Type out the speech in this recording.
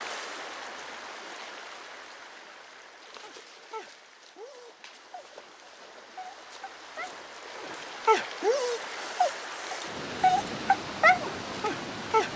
(no speech)